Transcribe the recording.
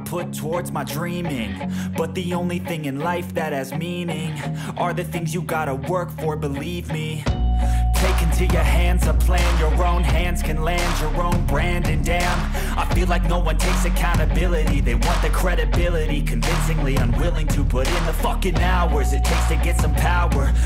put towards my dreaming. But the only thing in life that has meaning are the things you gotta work for, believe me. Take into your hands a plan, your own hands can land your own brand. And damn, I feel like no one takes accountability. They want the credibility, convincingly unwilling to put in the fucking hours it takes to get some power.